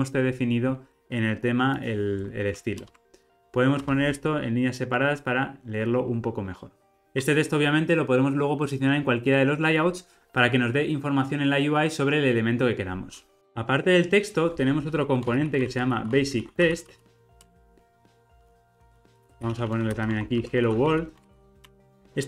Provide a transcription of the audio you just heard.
esté definido en el tema el estilo. Podemos poner esto en líneas separadas para leerlo un poco mejor. Este texto obviamente lo podemos luego posicionar en cualquiera de los layouts para que nos dé información en la UI sobre el elemento que queramos. Aparte del texto tenemos otro componente que se llama Basic Text. Vamos a ponerle también aquí Hello World.